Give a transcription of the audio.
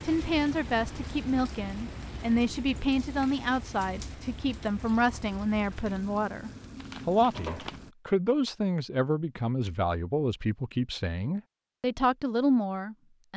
Tin pans are best to keep milk in, and they should be painted on the outside to keep them from rusting when they are put in water. Halapi, could those things ever become as valuable as people keep saying? They talked a little more,